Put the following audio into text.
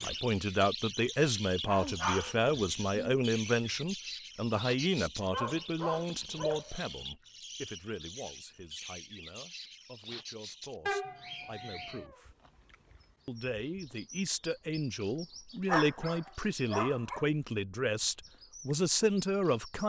I pointed out that the Esme part of the affair was my own invention, and the hyena part of it belonged to Lord Pebham, if it really was his hyena, of which, of course, I've no proof. All day, the Easter angel, really quite prettily and quaintly dressed, was a centre of